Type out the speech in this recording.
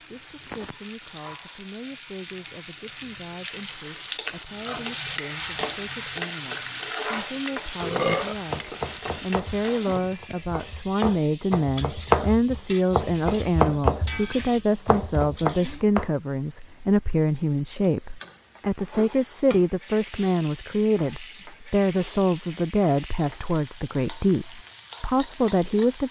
This description recalls the familiar figures of Egyptian gods and priests attired in the skins of the sacred animals from whom their power was derived, and the fairy lore about swan maids and men, and the seals and other animals who could divest themselves of their skin coverings and appear in human shape. At the sacred city the first man was created. There the souls of the dead passed towards the great deep. Possible that he was the